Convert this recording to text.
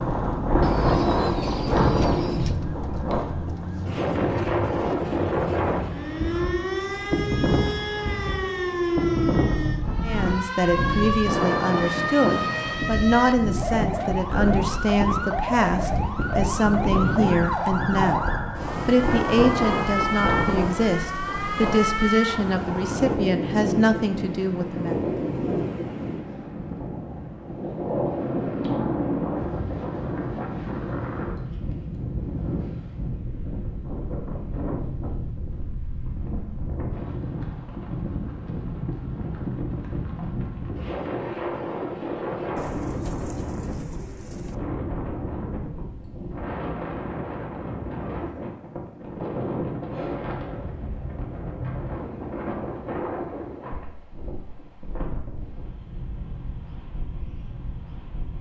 Understands that it previously understood, but not in the sense that it understands the past as something here and now. But if the agent does not pre-exist, the disposition of the recipient has nothing to do with the memory.